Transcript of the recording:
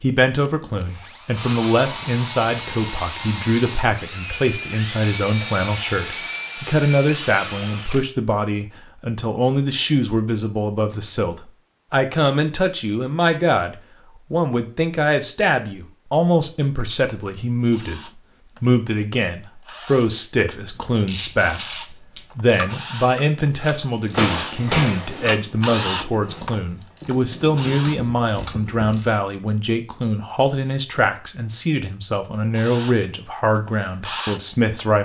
He bent over Clune, and from the left inside coat pocket he drew the packet and placed it inside his own flannel shirt. He cut another sapling and pushed the body until only the shoes were visible above the silt. "I come and touch you, and my God, one would think I had stabbed you." Almost imperceptibly he moved it again, froze stiff as Clune spat. Then, by infinitesimal degrees, continued to edge the muzzle towards Clune. It was still nearly a mile from Drowned Valley when Jake Clune halted in his tracks and seated himself on a narrow ridge of hard ground full of Smith's rifle.